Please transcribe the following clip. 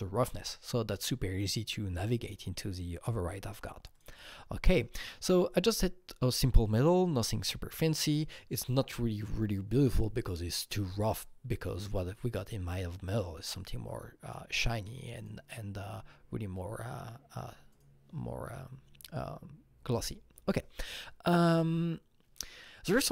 the roughness, so that's super easy to navigate into the override I've got. Okay, so I just had a simple metal, nothing super fancy. It's not really beautiful because it's too rough, because what we got in my metal is something more shiny and really more glossy. Okay, there is